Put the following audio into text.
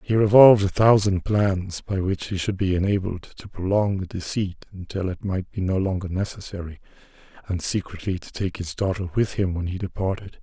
He revolved 1,000 plans by which he should be enabled to prolong the deceit until it might be no longer necessary, and secretly to take his daughter with him when he departed.